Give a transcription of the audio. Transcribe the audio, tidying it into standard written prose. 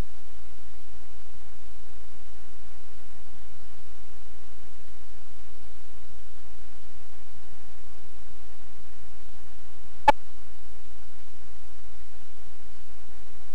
(no speech)